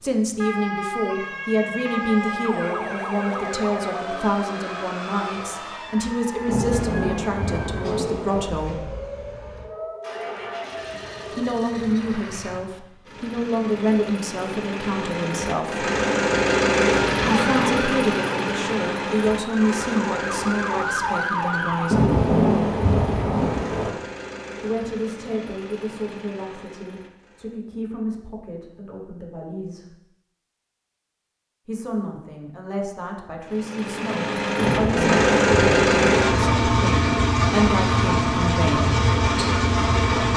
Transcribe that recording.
Since the evening before, he had really been the hero of one of the tales of the 1001 Nights, and he was irresistibly attracted towards the grotto. He no longer knew himself. He no longer rendered himself and encountered himself. As Franz appeared again on the shore, the yacht only seemed like a small white speck on the horizon. He went to his table with a sort of alacrity, took a key from his pocket and opened the valise. He saw nothing, unless that, by traces of smoke, and like him in vain.